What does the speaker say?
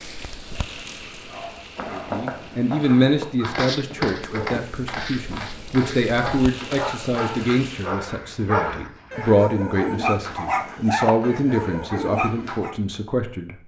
and even menaced the established church with that persecution, which they afterwards exercised against her with such severity, brought in great necessity, and saw with indifference his opulent fortune sequestered,